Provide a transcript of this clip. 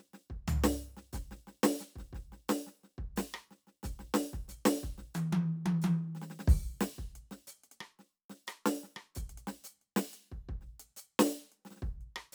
(no speech)